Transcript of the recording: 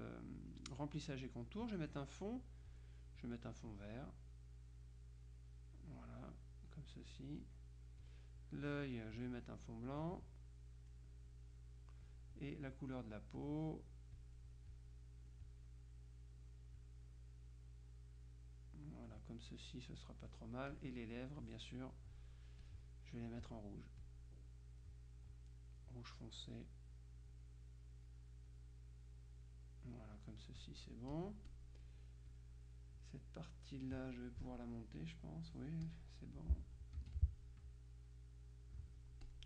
remplissage et contour. Je vais mettre un fond. Je vais mettre un fond vert. Voilà, comme ceci. L'œil, je vais mettre un fond blanc. Et la couleur de la peau. Voilà, comme ceci, ce sera pas trop mal. Et les lèvres, bien sûr, je vais les mettre en rouge. Rouge foncé. Voilà, comme ceci, c'est bon. Cette partie-là, je vais pouvoir la monter, je pense. Oui, c'est bon.